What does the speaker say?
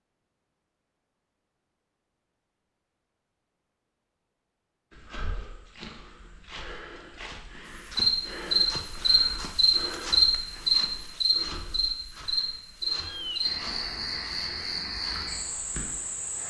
(no speech)